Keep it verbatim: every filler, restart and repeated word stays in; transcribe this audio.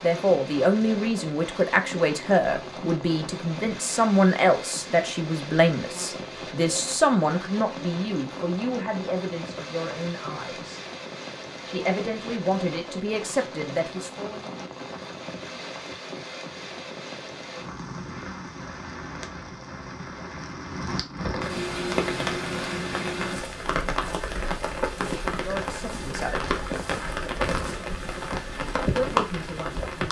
Therefore, the only reason which could actuate her would be to convince someone else that she was blameless. This someone could not be you, for you had the evidence of your own eyes. She evidently wanted it to be accepted that his fall... Your acceptance of it. I don't want you to wonder.